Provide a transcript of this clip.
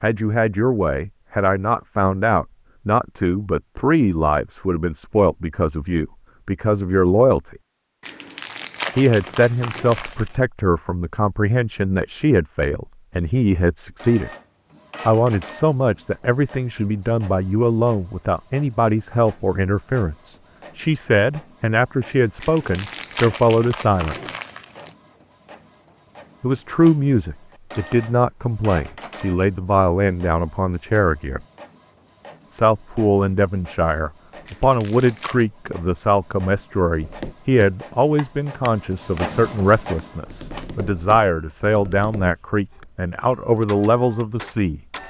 Had you had your way, had I not found out, not 2, but 3 lives would have been spoilt because of you, because of your loyalty. He had set himself to protect her from the comprehension that she had failed, and he had succeeded. I wanted so much that everything should be done by you alone without anybody's help or interference, she said, and after she had spoken, there followed a silence. It was true music. It did not complain. He laid the violin down upon the chair again. Southpool in Devonshire, upon a wooded creek of the Salcombe estuary, he had always been conscious of a certain restlessness, a desire to sail down that creek and out over the levels of the sea,